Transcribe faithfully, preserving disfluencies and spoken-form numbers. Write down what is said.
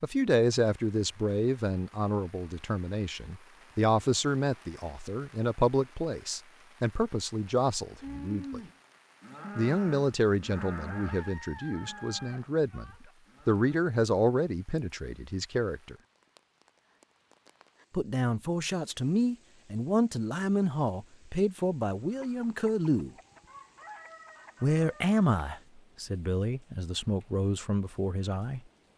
A few days after this brave and honorable determination, the officer met the author in a public place and purposely jostled him rudely. The young military gentleman we have introduced was named Redmond. The reader has already penetrated his character. Put down four shots to me and one to Lyman Hall, paid for by William Curlew. "Where am I?" said Billy, as the smoke rose from before his eye.